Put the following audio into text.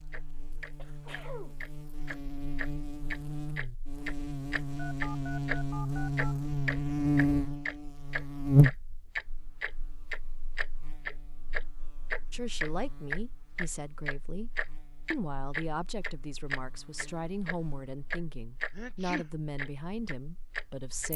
Sure she liked me, he said gravely. Meanwhile, the object of these remarks was striding homeward and thinking, not of the men behind him, but of Sarah.